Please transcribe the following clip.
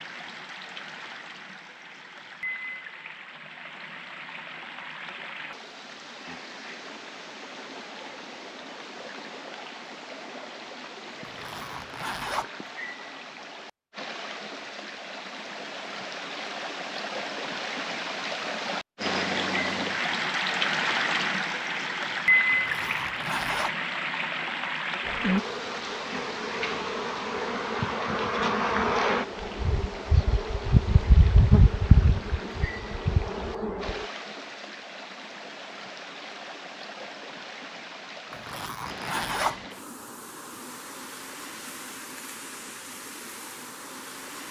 (no speech)